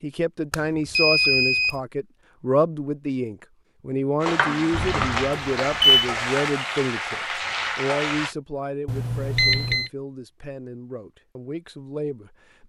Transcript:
He kept a tiny saucer in his pocket, rubbed with the ink. When he wanted to use it, he rubbed it up with his wetted fingertips, or resupplied it with fresh ink and filled his pen and wrote. Weeks of labor